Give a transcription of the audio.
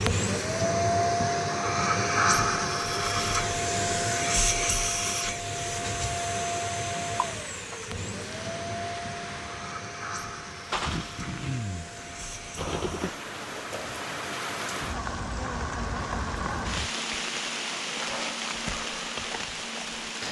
(no speech)